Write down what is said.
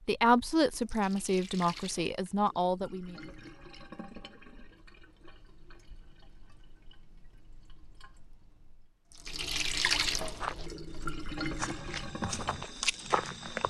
The absolute supremacy of democracy is not all that we need.